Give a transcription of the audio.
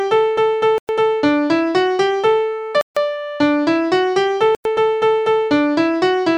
(no speech)